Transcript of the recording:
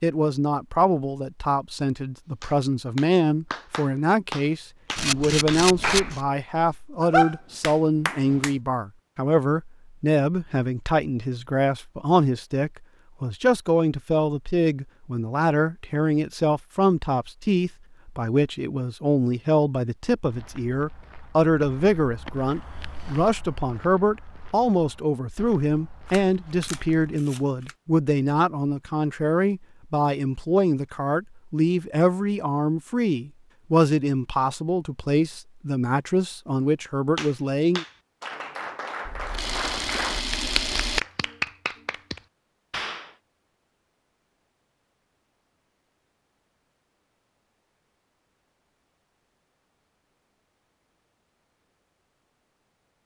it was not probable that Top scented the presence of man, for in that case he would have announced it by half-uttered, sullen, angry bark. However, Neb, having tightened his grasp on his stick, was just going to fell the pig when the latter, tearing itself from Top's teeth, by which it was only held by the tip of its ear, uttered a vigorous grunt, rushed upon Herbert, almost overthrew him, and disappeared in the wood. Would they not, on the contrary, by employing the cart, leave every arm free? Was it impossible to place the mattress on which Herbert was laying?